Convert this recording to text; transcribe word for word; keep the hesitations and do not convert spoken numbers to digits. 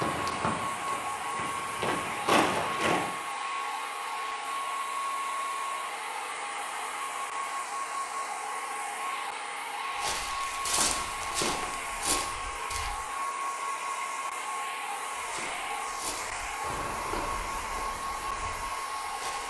(no speech)